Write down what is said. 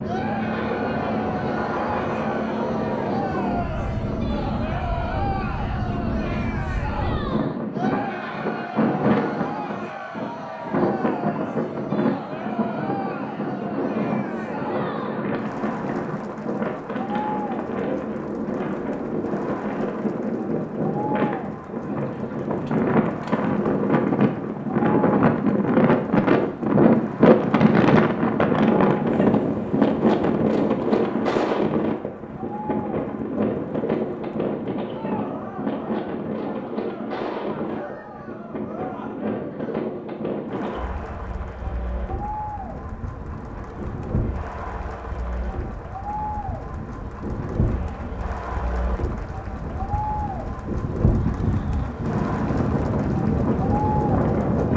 (no speech)